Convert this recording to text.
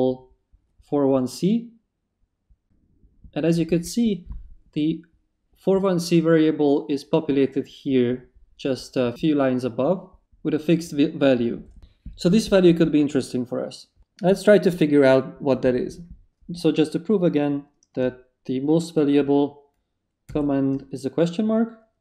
41C. And as you can see, the 41C variable is populated here just a few lines above with a fixed value. So this value could be interesting for us. Let's try to figure out what that is. So just to prove again that the most valuable command is a question mark,